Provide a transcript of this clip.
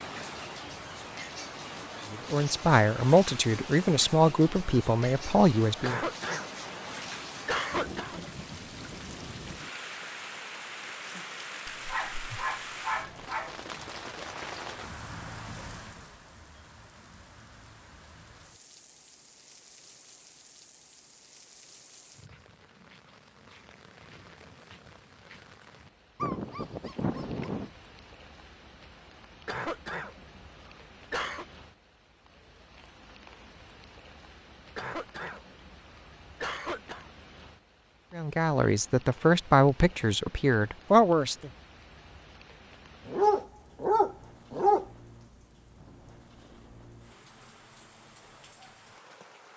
or inspire, a multitude or even a small group of people may appall you as being galleries that the first Bible pictures appeared, or worse.